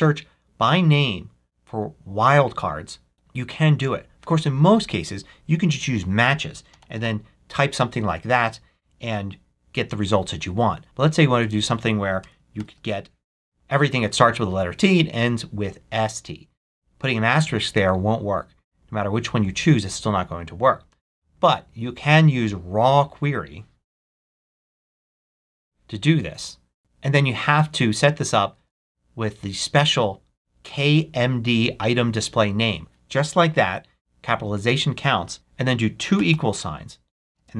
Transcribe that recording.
search by name for wildcards, you can do it. Of course in most cases you can just use matches and then type something like that and get the results that you want. But let's say you want to do something where you could get everything that starts with the letter T and ends with ST. Putting an asterisk there won't work. No matter which one you choose, it's still not going to work. But you can use raw query to do this. And then you have to set this up with the special KMD item display name. Just like that, capitalization counts, and then do 2 equal signs.